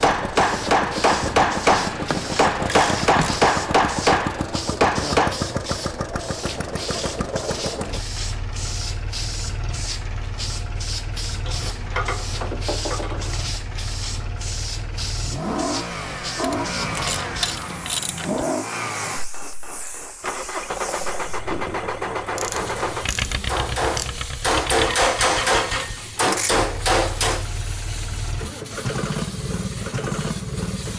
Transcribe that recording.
(no speech)